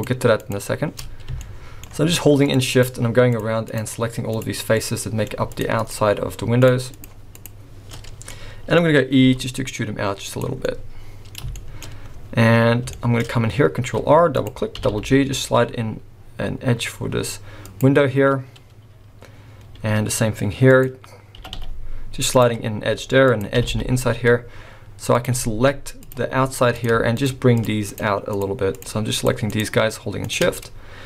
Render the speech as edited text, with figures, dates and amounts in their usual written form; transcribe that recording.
We'll get to that in a second. So I'm just holding in Shift and I'm going around and selecting all of these faces that make up the outside of the windows. And I'm going to go E just to extrude them out just a little bit. And I'm going to come in here, Control R, double click, double G, just slide in an edge for this window here. And the same thing here, just sliding in an edge there and an edge in the inside here. So I can select the outside here and just bring these out a little bit. So I'm just selecting these guys, holding in Shift.